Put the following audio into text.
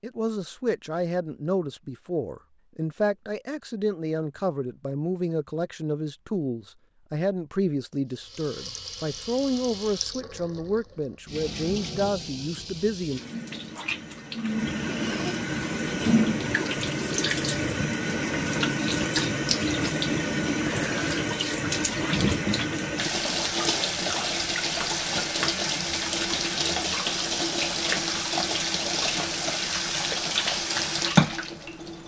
It was a switch I hadn't noticed before. In fact, I accidentally uncovered it by moving a collection of his tools I hadn't previously disturbed. By throwing over a switch on the workbench where James Darcy used to busy himself.